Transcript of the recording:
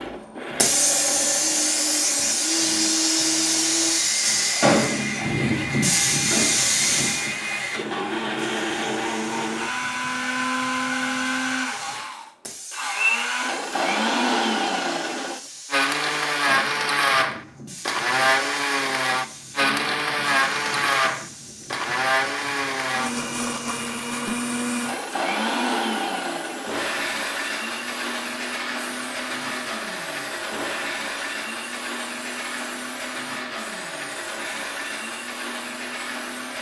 (no speech)